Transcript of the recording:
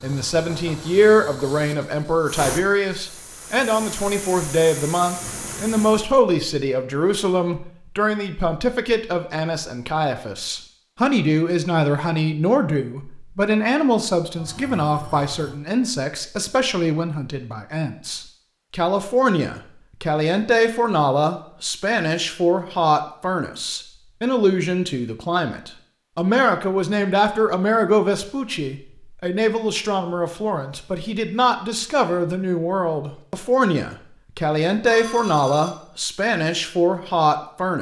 in the 17th year of the reign of Emperor Tiberius, and on the 24th day of the month, in the most holy city of Jerusalem, during the pontificate of Annas and Caiaphas. Honeydew is neither honey nor dew, but an animal substance given off by certain insects, especially when hunted by ants. California, caliente fornala, Spanish for hot furnace, in allusion to the climate. America was named after Amerigo Vespucci, a naval astronomer of Florence, but he did not discover the New World. California, caliente fornala, Spanish for hot furnace.